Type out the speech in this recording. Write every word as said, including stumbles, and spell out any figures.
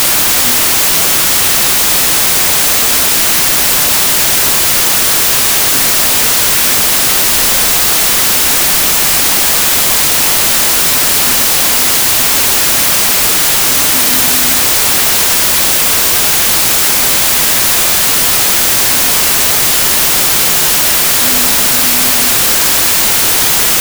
(no speech)